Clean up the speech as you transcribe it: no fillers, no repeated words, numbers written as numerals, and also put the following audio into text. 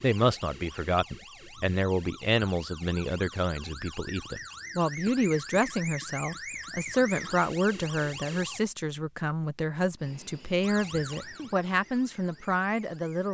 They must not be forgotten, and there will be animals of many other kinds when people eat them." While Beauty was dressing herself, a servant brought word to her that her sisters were come with their husbands to pay her a visit. What happens from the pride of the little